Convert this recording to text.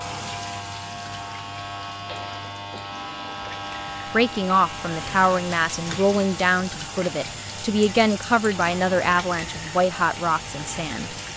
breaking off from the towering mass and rolling down to the foot of it, to be again covered by another avalanche of white-hot rocks and sand.